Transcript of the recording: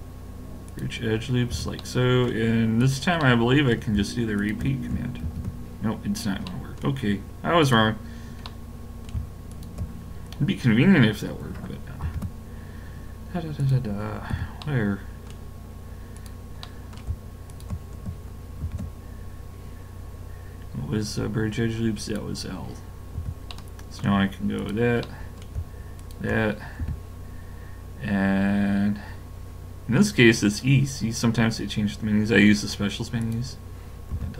Reach edge loops like so, and this time I believe I can just do the repeat command. Nope, it's not going to work. Okay, I was wrong. It'd be convenient if that worked, but no. Where? What was bridge edge loops? That was L. So now I can go that, and in this case it's E. See, sometimes they change the menus. I use the specials menus. And,